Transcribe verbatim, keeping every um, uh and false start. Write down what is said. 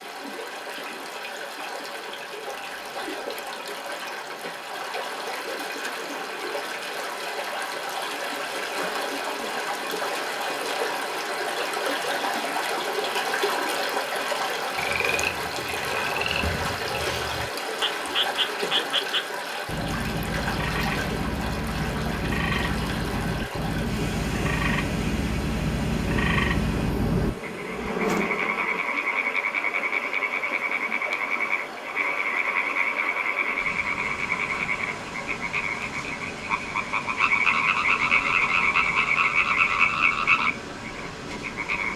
(no speech)